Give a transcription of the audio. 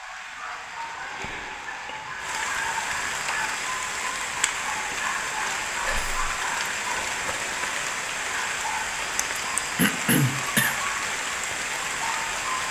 (no speech)